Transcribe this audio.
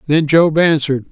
Then Job answered,